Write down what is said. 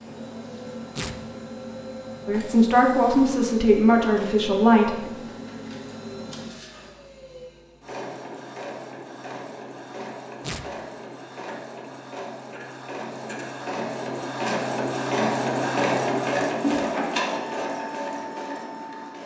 since dark walls necessitate much artificial light,